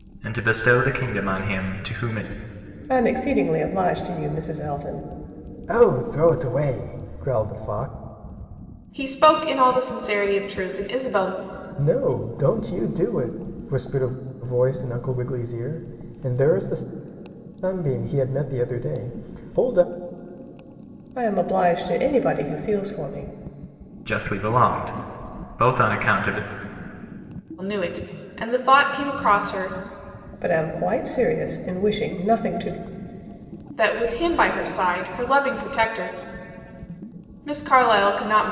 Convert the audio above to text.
and to bestow the kingdom on him to whom it... I'm exceedingly obliged to you, Mrs. Elton. Oh, throw it away, growled the fox. He spoke in all the sincerity of truth, and Isabel... No, don't you do it, whispered a voice in Uncle Wiggily's ear, and there was the sunbeam he had met the other day. Hold up. I am obliged to anybody who feels for me. Justly belonged, both on account of it. I knew it, and the thought came across her. But I am quite serious in wishing nothing to... That with him by her side, her loving protector, Miss Carlyle could not